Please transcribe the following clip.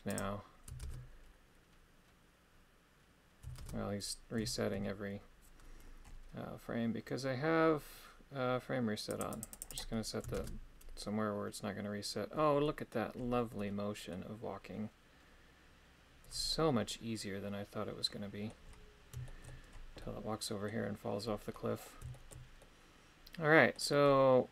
now. Well, he's resetting every frame because I have frame reset on. I'm just going to set the somewhere where it's not going to reset. Oh, look at that lovely motion of walking. It's so much easier than I thought it was going to be. Until it walks over here and falls off the cliff. Alright, so